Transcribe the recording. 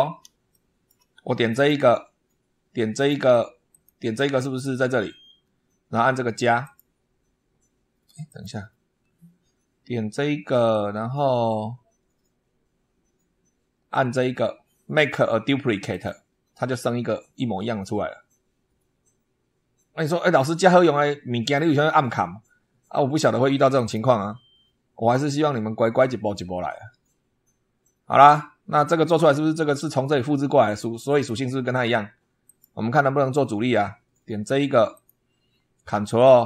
我点这一个，点这一个是不是在这里？然后按这个加。等一下，点这一个，然后按这一个 make a duplicate， 它就生一个一模一样的出来了。那你说，老师，这好用的物件你有想要按卡吗？我不晓得会遇到这种情况啊。我还是希望你们乖乖一步一步来啊。好啦，那这个做出来是不是这个是从这里复制过来的所以属性是不是跟它一样？我们看能不能做主力啊？点这一个 Ctrl